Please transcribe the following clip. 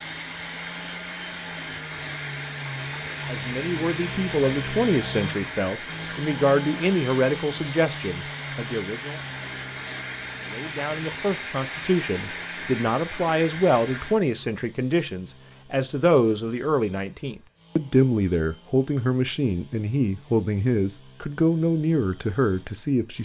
As many worthy people of the 20th century felt in regard to any heretical suggestion that the original laid down in the first Constitution did not apply as well to 20th century conditions as to those of the early 19th. Dimly there, holding her machine, and he, holding his, could go no nearer to her to see if she